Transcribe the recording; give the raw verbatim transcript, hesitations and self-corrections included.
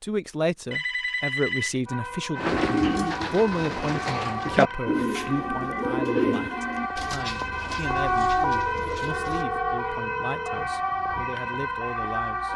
Two weeks later, Everett received an official document formally appointing him keeper of Blue Point Island Light, and he and Evan, too, must leave Blue Point Lighthouse, where they had lived all their lives.